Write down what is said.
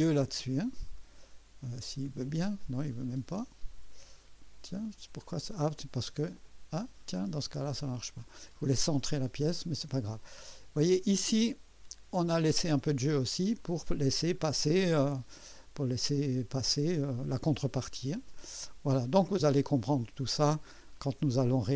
là-dessus, hein. S'il veut bien, non, il veut même pas. Tiens, pourquoi ça? Ah, c'est parce que, ah, tiens, dans ce cas-là, ça marche pas. Je voulais centrer la pièce, mais c'est pas grave. Vous voyez, ici, on a laissé un peu de jeu aussi pour laisser passer, la contrepartie, hein. Voilà, donc vous allez comprendre tout ça quand nous allons